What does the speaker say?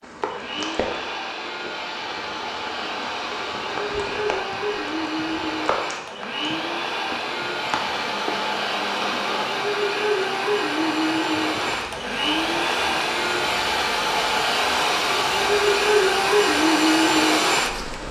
(no speech)